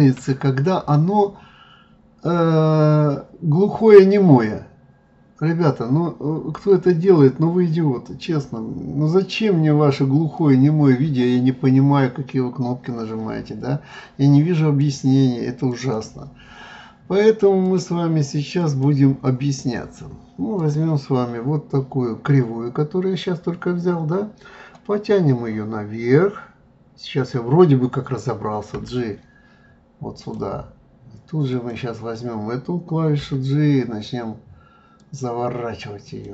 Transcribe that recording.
когда оно глухое, немое. Ребята, ну кто это делает? Ну вы идиоты, честно. Ну зачем мне ваше глухое, немое видео? Я не понимаю, какие вы кнопки нажимаете, да? Я не вижу объяснений, это ужасно. Поэтому мы с вами сейчас будем объясняться. Ну, возьмем с вами вот такую кривую, которую я сейчас только взял, да? Потянем ее наверх. Сейчас я вроде бы как разобрался, G, вот сюда. Тут же мы сейчас возьмем эту клавишу G и начнем заворачивать ее.